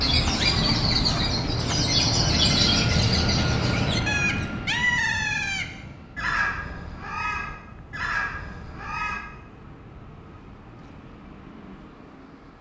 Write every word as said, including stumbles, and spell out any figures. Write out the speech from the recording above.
(no speech)